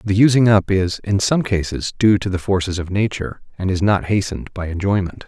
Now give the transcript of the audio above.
The using up is, in some cases, due to the forces of nature and is not hastened by enjoyment.